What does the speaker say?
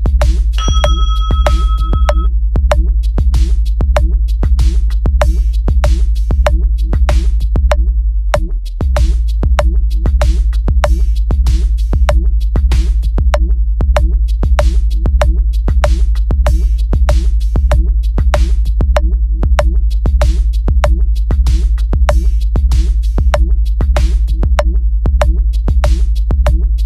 (no speech)